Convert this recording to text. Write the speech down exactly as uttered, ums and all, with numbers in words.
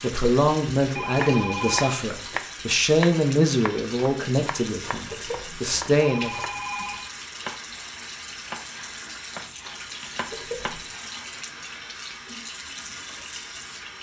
the prolonged mental agony of the sufferer, the shame and misery of all connected with him, the stain of